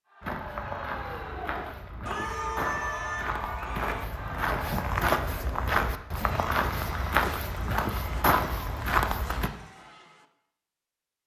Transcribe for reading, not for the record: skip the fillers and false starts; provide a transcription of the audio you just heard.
(no speech)